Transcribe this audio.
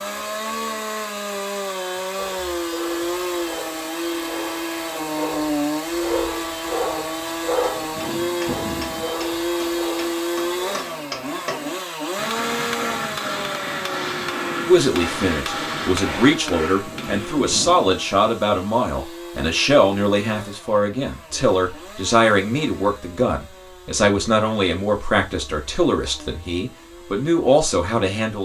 Exquisitely finished was a breech loader and threw a solid shot about a mile, and a shell nearly half as far again, Tiller desiring me to work the gun, as I was not only a more practiced artillerist than he, but knew also how to handle